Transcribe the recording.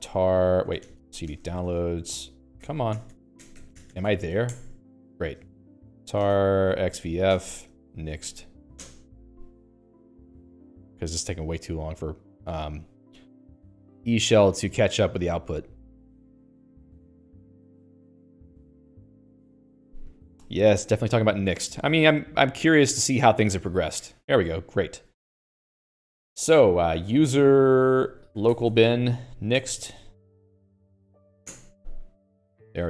CD downloads. Come on. Am I there? Great. tar xvf next. Because it's taking way too long for eShell to catch up with the output. Yes, definitely talking about Nixt. I mean, I'm curious to see how things have progressed. There we go, great. So, user local bin Nixt. There